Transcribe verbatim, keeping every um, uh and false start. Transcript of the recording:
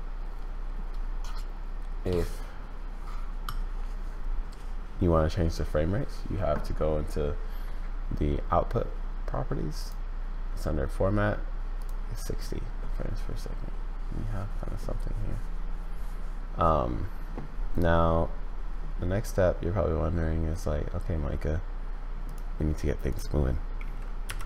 If you want to change the frame rates, you have to go into the output properties. It's under format, sixty frames per second. We have kind of something here. Um, now, the next step you're probably wondering is like, okay, Micah, we need to get things moving.